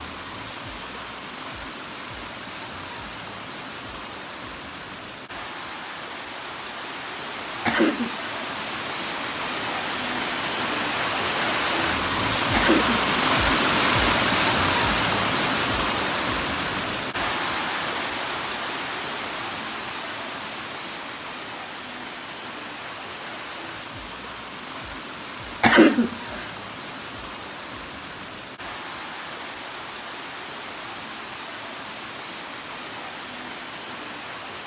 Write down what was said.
(no speech)